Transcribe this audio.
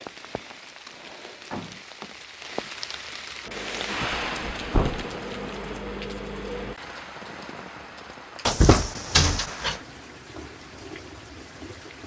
(no speech)